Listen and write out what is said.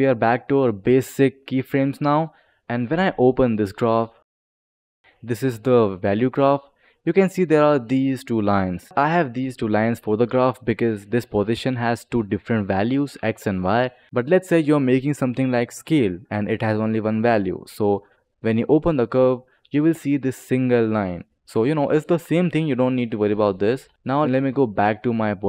We are back to our basic keyframes now, and when I open this graph, this is the value graph. You can see there are these two lines. I have these two lines for the graph because this position has two different values, x and y. But let's say you're making something like scale and it has only one value. So when you open the curve, you will see this single line. So it's the same thing, you don't need to worry about this. Now let me go back to my